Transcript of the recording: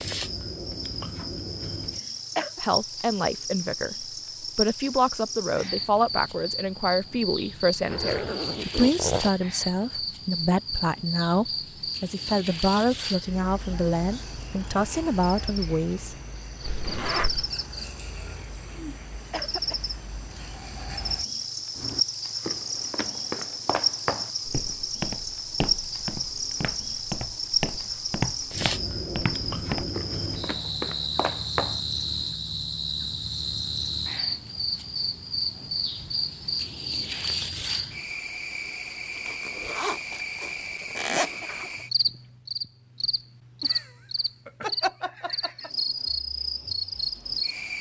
health and life and vigor. But a few blocks up the road, they fall out backwards and inquire feebly for a sanitarium. The prince thought himself in a bad plight now, as he felt the barrel floating out from the land and tossing about on the waves.